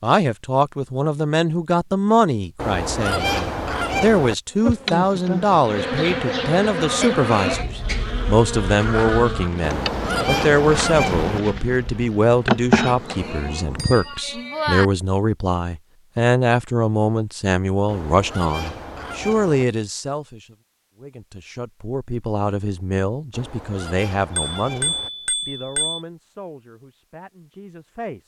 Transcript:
"I have talked with one of the men who got the money," cried Sandy. "There was $2,000 paid to 10 of the supervisors. Most of them were working men, but there were several who appeared to be well-to-do shopkeepers and clerks." There was no reply, and after a moment Samuel rushed on. "Surely it is selfish of Wigant to shut poor people out of his mill just because they have no money. Be the Roman soldier who spat in Jesus' face.